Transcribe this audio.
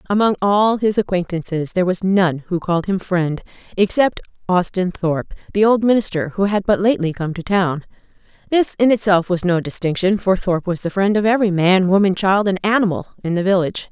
Among all his acquaintances, there was none who called him friend, except Austin Thorpe, the old minister who had but lately come to town. This in itself was no distinction, for Thorpe was the friend of every man, woman, child, and animal in the village.